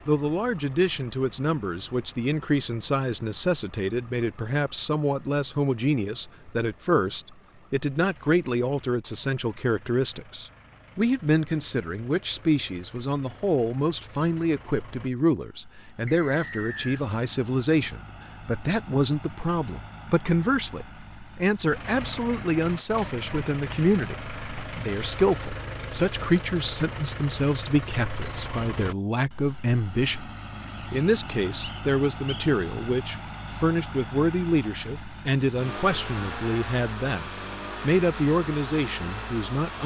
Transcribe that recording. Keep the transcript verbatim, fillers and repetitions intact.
Though the large addition to its numbers which the increase in size necessitated made it perhaps somewhat less homogeneous than at first, it did not greatly alter its essential characteristics. We have been considering which species was on the whole most finely equipped to be rulers, and thereafter achieve a high civilization. But that wasn't the problem. But conversely, ants are absolutely unselfish within the community. They are skillful. Such creatures sentence themselves to be captives by their lack of ambition. In this case, there was the material which, furnished with worthy leadership, and it unquestionably had that, made up the organization whose not